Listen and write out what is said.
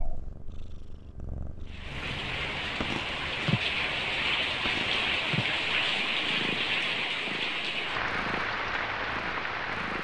(no speech)